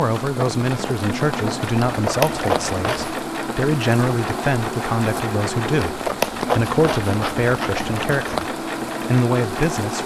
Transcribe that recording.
Moreover, those ministers and churches who do not themselves hold slaves very generally defend the conduct of those who do, and accord to them a fair Christian character. In the way of business,